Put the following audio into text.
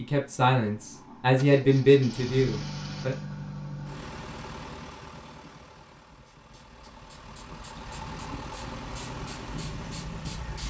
He kept silence, as he had been bidden to do, but